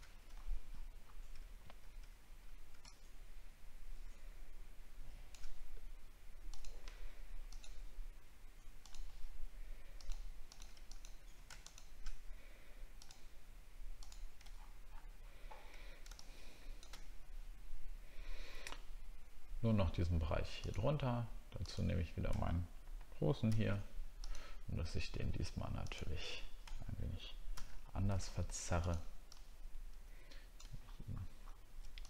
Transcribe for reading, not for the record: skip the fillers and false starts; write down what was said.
Nur noch diesen Bereich hier drunter. Dazu nehme ich wieder meinen großen hier, und dass ich den diesmal natürlich ein wenig anders verzerre.